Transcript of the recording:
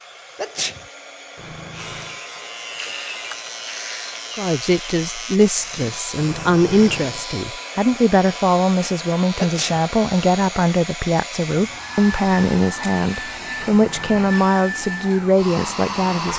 But describes it as listless and uninteresting. Hadn't we better follow Mrs. Wilmington's example and get up under the piazza roof? Pan in his hand, from which came a mild, subdued radiance like that of his